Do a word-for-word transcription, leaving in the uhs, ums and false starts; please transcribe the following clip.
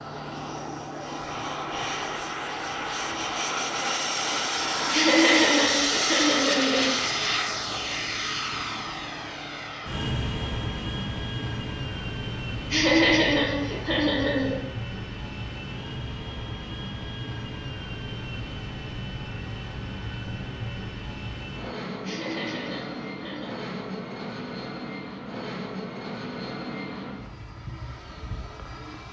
(no speech)